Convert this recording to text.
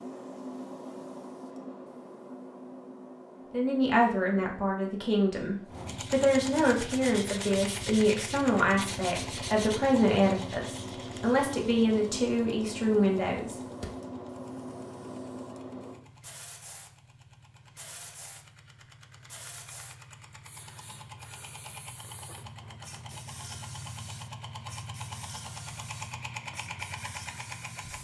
than any other in that part of the kingdom. But there is no appearance of this in the external aspect of the present edifice, unless it be in the 2 eastern windows.